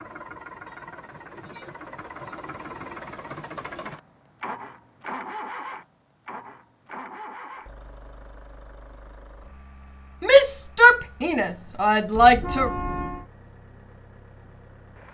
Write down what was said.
Mr. Penis, I'd like to...